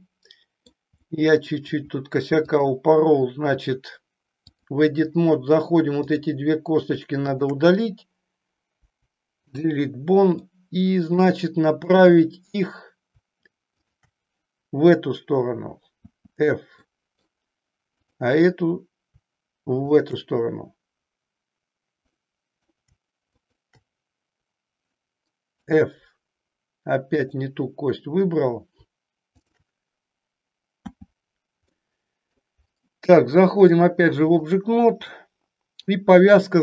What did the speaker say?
Я чуть-чуть тут косяка упорол. Значит, в Edit Mode заходим. Вот эти две косточки надо удалить. Delete Bone. И, значит, направить их в эту сторону. F. А эту в эту сторону. F. Опять не ту кость выбрал. Так, заходим опять же в Object Mode. И повязка